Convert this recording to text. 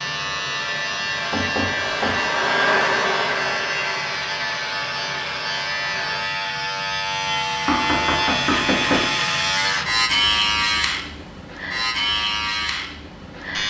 (no speech)